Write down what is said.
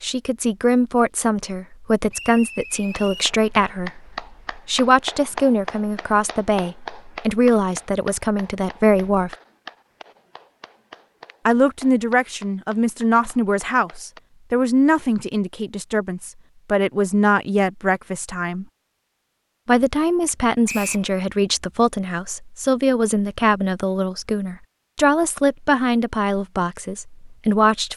She could see grim Fort Sumter, with its guns that seemed to look straight at her. She watched a schooner coming across the bay, and realized that it was coming to that very wharf. I looked in the direction of Mr. Nosnibor's house. There was nothing to indicate disturbance, but it was not yet breakfast time. By the time Miss Patten's messenger had reached the Fulton house, Sylvia was in the cabin of the little schooner. Estralla slipped behind a pile of boxes and watched